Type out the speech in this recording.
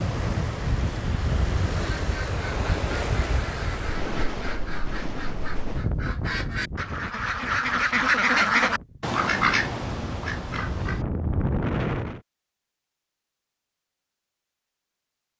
(no speech)